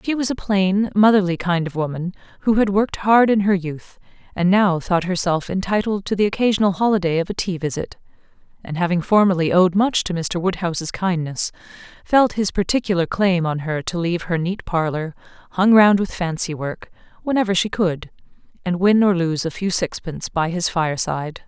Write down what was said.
He was a plain, motherly kind of woman who had worked hard in her youth, and now thought herself entitled to the occasional holiday of a tea visit, and having formerly owed much to Mr. Woodhouse's kindness, felt his particular claim on her to leave her neat parlour, hung round with fancy work, whenever she could, and win or lose a few sixpence by his fireside.